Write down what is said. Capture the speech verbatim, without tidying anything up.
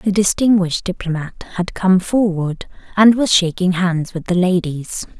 The distinguished diplomat had come forward and was shaking hands with the ladies.